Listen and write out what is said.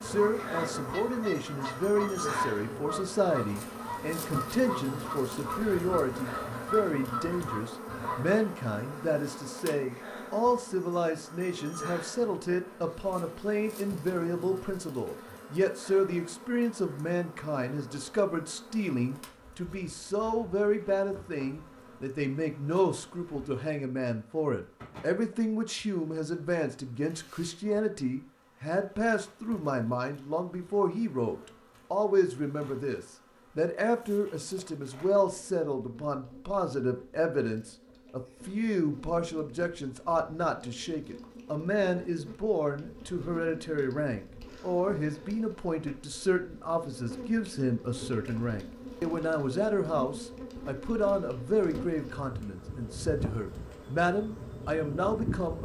Sir, as subordination is very necessary for society, and contentions for superiority very dangerous, mankind, that is to say, all civilized nations have settled it upon a plain invariable principle. Yet, sir, the experience of mankind has discovered stealing to be so very bad a thing that they make no scruple to hang a man for it. Everything which Hume has advanced against Christianity had passed through my mind long before he wrote. Always remember this, that after a system is well settled upon positive evidence, a few partial objections ought not to shake it. A man is born to hereditary rank, or his being appointed to certain offices gives him a certain rank. When I was at her house, I put on a very grave countenance and said to her, "Madam, I am now become